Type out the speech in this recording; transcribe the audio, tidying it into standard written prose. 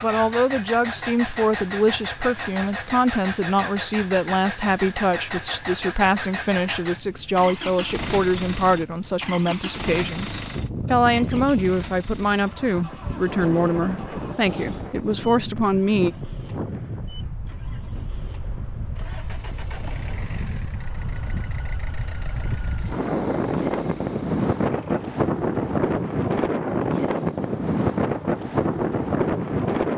But although the jug steamed forth a delicious perfume, its contents had not received that last happy touch which the surpassing finish of the 6 Jolly Fellowship Porters imparted on such momentous occasions. "Shall I incommode you if I put mine up too?" returned Mortimer. "Thank you. It was forced upon me."